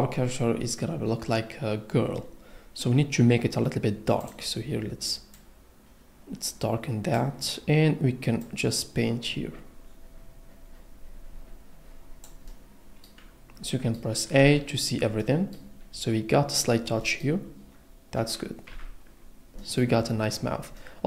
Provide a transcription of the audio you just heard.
Our character is gonna look like a girl, so we need to make it a little bit dark. So here let's darken that, and we can just paint here. So you can press A to see everything. So we got a slight touch here. That's good. So we got a nice mouth.